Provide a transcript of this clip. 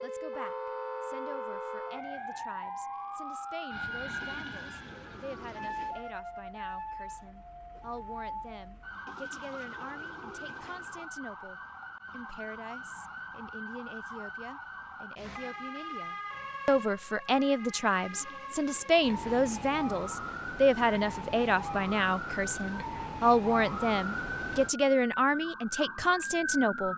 Let's go back. Send over for any of the tribes. Send to Spain for those Vandals. They have had enough of Adolf by now, curse him. I'll warrant them. Get together an army and take Constantinople. In Paradise, in Indian Ethiopia, in Ethiopian India. Over for any of the tribes. Send to Spain for those Vandals. They have had enough of Adolf by now, curse him. I'll warrant them. Get together an army and take Constantinople.